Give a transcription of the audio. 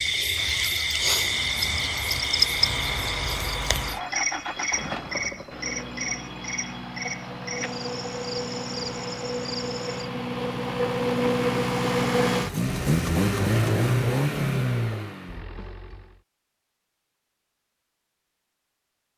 (no speech)